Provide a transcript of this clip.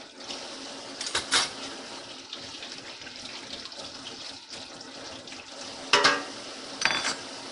(no speech)